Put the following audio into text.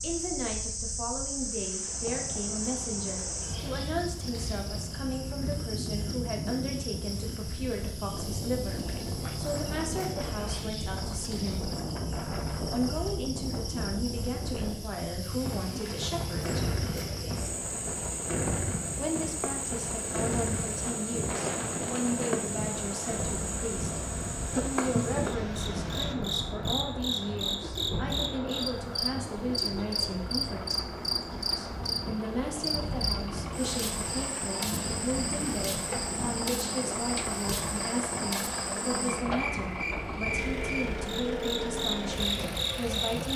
In the night of the following day, there came a messenger who announced himself as coming from the person who had undertaken to procure the fox's liver. So the master of the house went out to see him. On going into the town, he began to inquire who wanted a shepherd. When this practice had gone on for 10 years, one day the badger said to the priest, "In your reverence's kindness for all these years, I have been able to pass the winter nights in comfort." And the master of the house, wishing to thank him, moved in bed, on which his wife awoke and asked him what was the matter, but he too, to their great astonishment, was biting